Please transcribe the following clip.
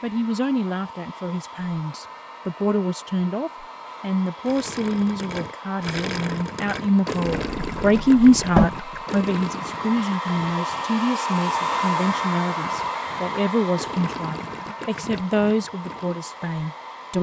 But he was only laughed at for his pains. The water was turned off, and the poor silly miserable carter remained out in the cold, breaking his heart over his exclusion from the most tedious mess of conventionalities that ever was contrived, except those of the Port of Spain.